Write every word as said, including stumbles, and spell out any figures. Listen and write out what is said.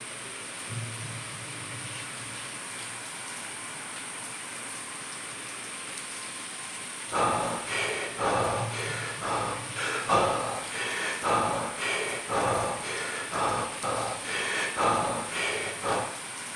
(no speech)